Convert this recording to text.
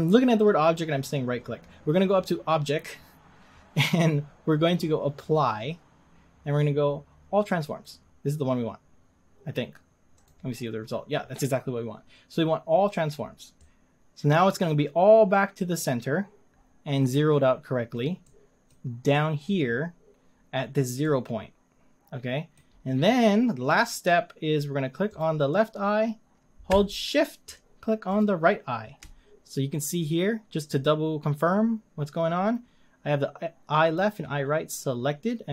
I'm looking at the word object and I'm saying right click. We're going to go up to object and we're going to go apply and we're going to go all transforms. This is the one we want, I think. Let me see the result. Yeah, that's exactly what we want. So we want all transforms. So now it's going to be all back to the center and zeroed out correctly down here at this 0 point. Okay. And then the last step is we're going to click on the left eye, hold shift, click on the right eye. So you can see here, just to double confirm what's going on, I have the eye left and eye right selected.